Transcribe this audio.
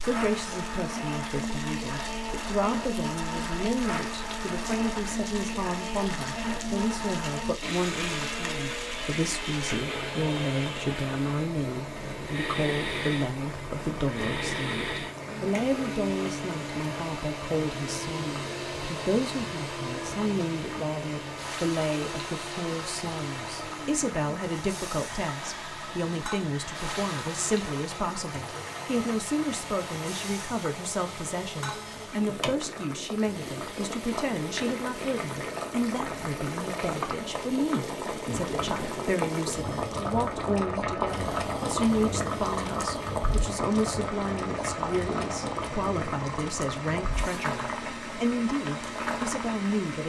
Good gracious of personage was behind but rather than was no note to the friend who set his hand upon her when he saw her but one in the time. For this reason your name should bear my name, and be called the Lay of the Dolorous Night. The Lay of the Dolorous Night my harper called his song, and those who have heard some named it rather the Lay of the Four Sorrows. Isabel had a difficult task. The only thing was to perform it as simply as possible. He had no sooner spoken than she recovered her self-possession, and the first use she made of it was to pretend she had not heard him, and that would be an advantage for me, said the child very lucidly. They walked on together, and soon reached the farmhouse, which was almost sublime in its dreariness, qualified this as rank treachery. And indeed, Isabel knew that